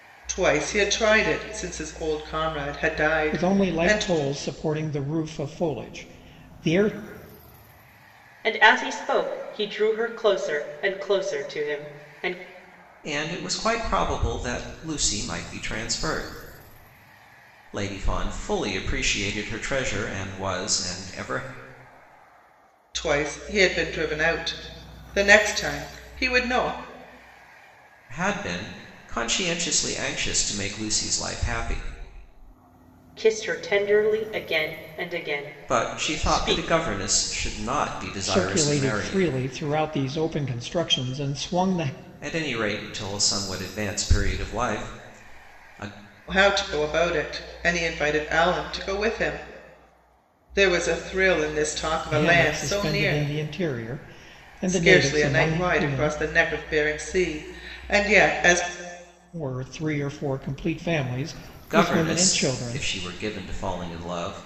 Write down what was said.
Twice he had tried it since his old comrade had died. With only light poles supporting the roof of foliage. And as he spoke, he drew her closer and closer to him, and it was quite probable that Lucy might be transferred. Lady Fawn fully appreciated her treasure and was, and ever. Twice he had been driven out. The next time he would know. Had been conscientiously anxious to make Lucy's life happy. Kissed her tenderly again and again. But she thought that a governess should not be desirous of marrying. Circulated freely throughout these open constructions and swung the... At any rate, until a somewhat advanced period of life. How to go about it, and he invited Alan to go with him. There was a thrill in this talk of a land so near, in the interior, and scarcely a night ride across the neck of Bering Sea, and yet as were 3 or 4 complete families, with women and children, if she were given to falling in love.